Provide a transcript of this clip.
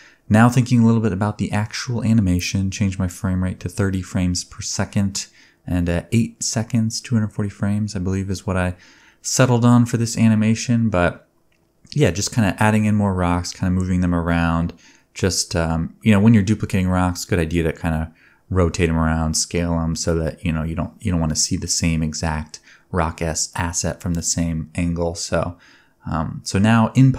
Now thinking a little bit about the actual animation, change my frame rate to 30 frames per second, and 8 seconds, 240 frames, I believe is what I settled on for this animation. But yeah, just kind of adding in more rocks, kind of moving them around. Just, when you're duplicating rocks, good idea to kind of rotate them around, scale them so that, you don't want to see the same exact rock asset from the same angle. So now in